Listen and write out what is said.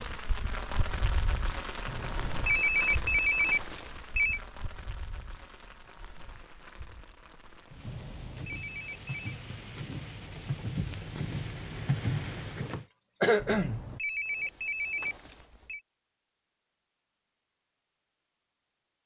(no speech)